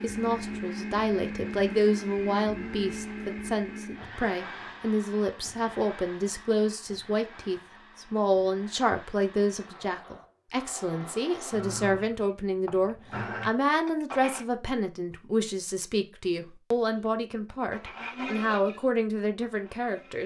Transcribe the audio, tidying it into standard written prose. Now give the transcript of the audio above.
his nostrils dilated like those of a wild beast that scents its prey, and his lips, half open, disclosed his white teeth, small and sharp like those of a jackal. "Excellency," said a servant, opening the door, "a man in the dress of a penitent wishes to speak to you." Soul and body can part, and how, according to their different characters,